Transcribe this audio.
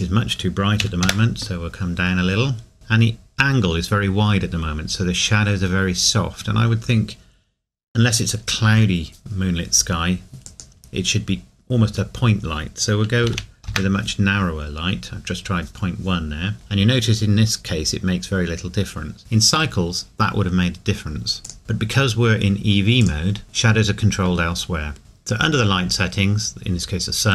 It's much too bright at the moment, so we'll come down a little. And the angle is very wide at the moment, so the shadows are very soft. And I would think, unless it's a cloudy moonlit sky, it should be almost a point light. So we'll go with a much narrower light. I've just tried 0.1 there. And you notice in this case it makes very little difference. In cycles that would have made a difference. But because we're in EV mode, shadows are controlled elsewhere. So under the light settings, in this case the sun,